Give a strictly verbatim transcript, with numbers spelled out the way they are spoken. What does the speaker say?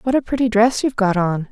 What a pretty dress you've got on.